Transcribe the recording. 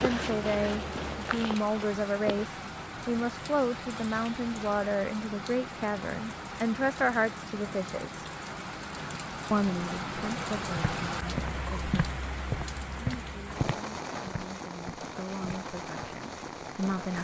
Then say they, being Moulders of a race, we must float with the mountain's water into the great cavern, and trust our hearts to the fishes. Conformity with French corporations and capitalist purposes, even if we will limit our means of so long as perfection, cannot then